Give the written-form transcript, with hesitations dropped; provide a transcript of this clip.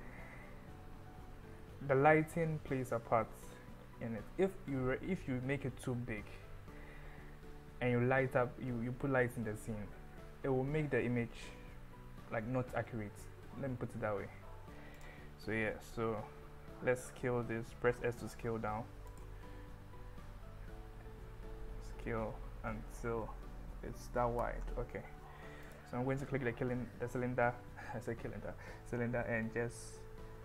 The lighting plays a part in it. If you make it too big and you put lights in the scene, it will make the image like not accurate. Let me put it that way. So yeah, so let's scale this. Press S to scale down. Scale until it's that wide. Okay, so I'm going to click the cylinder and just